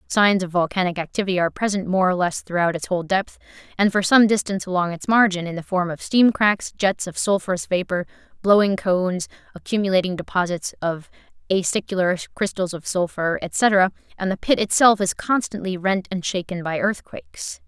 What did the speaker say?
Signs of volcanic activity are present more or less throughout its whole depth, and for some distance along its margin in the form of steam cracks, jets of sulfurous vapor, blowing cones, accumulating deposits of acicular crystals of sulfur, etc., and the pit itself is constantly rent and shaken by earthquakes.